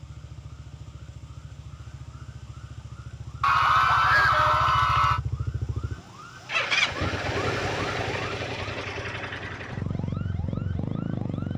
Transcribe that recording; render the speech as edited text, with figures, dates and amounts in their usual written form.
(no speech)